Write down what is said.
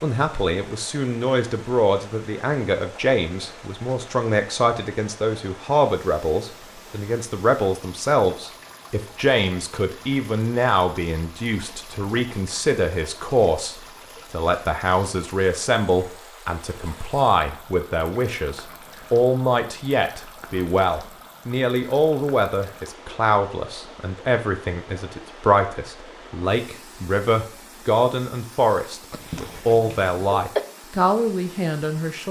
Unhappily, it was soon noised abroad that the anger of James was more strongly excited against those who harboured rebels than against the rebels themselves. If James could even now be induced to reconsider his course, to let the houses reassemble, and to comply with their wishes, all might yet be well. Nearly all the weather is cloudless, and everything is at its brightest. Lake, river, garden and forest, with all their life. Kali hand on her shoulder.